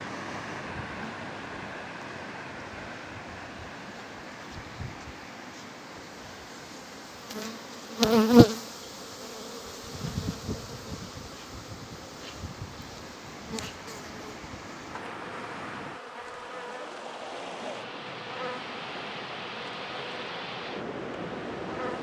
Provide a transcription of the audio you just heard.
(no speech)